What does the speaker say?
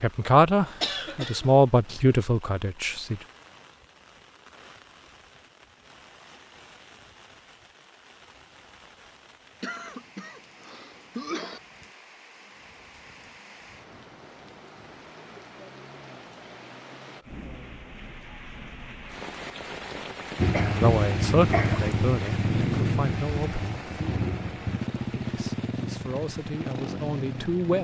Captain Carter at a small but beautiful cottage. Lower encircling great building. I could find no opening. This ferocity I was only too well